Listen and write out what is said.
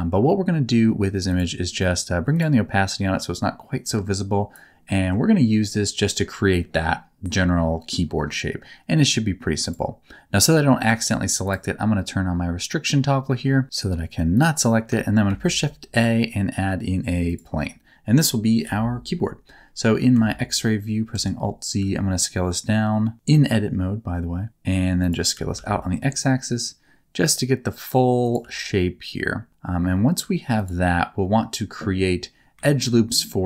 But what we're going to do with this image is just bring down the opacity on it so it's not quite so visible. And we're going to use this just to create that general keyboard shape. And it should be pretty simple. Now, so that I don't accidentally select it, I'm going to turn on my restriction toggle here so that I cannot select it. And then I'm going to push Shift A and add in a plane. And this will be our keyboard. So in my X-ray view, pressing Alt-Z, I'm going to scale this down in edit mode, by the way, and then just scale this out on the X-axis just to get the full shape here. And once we have that, we'll want to create edge loops for